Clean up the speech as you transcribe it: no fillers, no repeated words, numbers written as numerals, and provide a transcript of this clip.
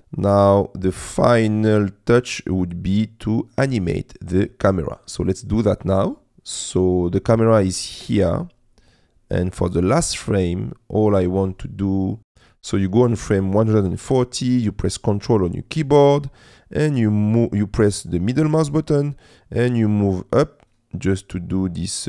Now the final touch would be to animate the camera. So let's do that now. So the camera is here. And for the last frame, all I want to do, so you go on frame 140, you press Ctrl on your keyboard, and you press the middle mouse button, and you move up just to do this